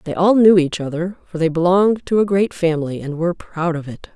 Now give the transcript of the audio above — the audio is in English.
They all knew each other, for they belonged to a great family and were proud of it.